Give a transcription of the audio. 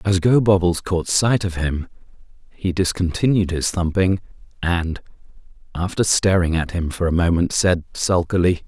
As Gobobbles caught sight of him, he discontinued his thumping and, after staring at him for a moment, said sulkily,